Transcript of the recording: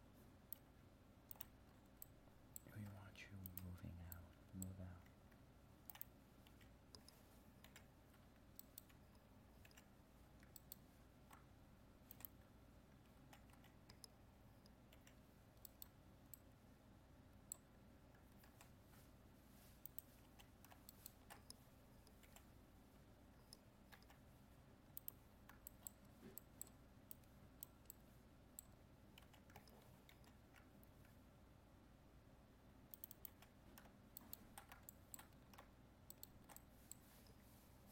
We want you moving out. Move out.